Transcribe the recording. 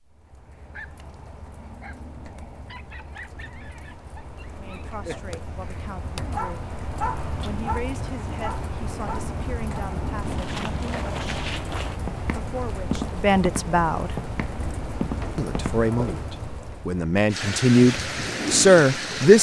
Remained prostrate while the Count went through. When he raised his head, he saw disappearing down the passage nothing but a shadow, before which the bandits bowed. For a moment, when the man continued, "Sir, this